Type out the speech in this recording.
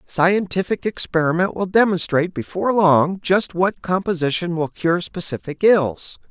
scientific experiment will demonstrate before long just what composition will cure specific ills.